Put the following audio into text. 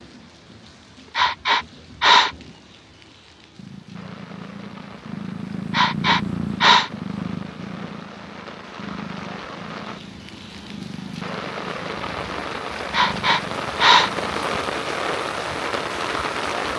(no speech)